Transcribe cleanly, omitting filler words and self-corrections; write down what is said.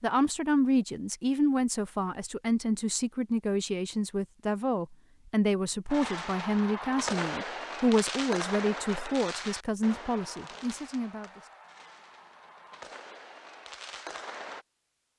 The Amsterdam regions even went so far as to enter into secret negotiations with Davos, and they were supported by Henry Casimir, who was always ready to thwart his cousin's policy. In setting about this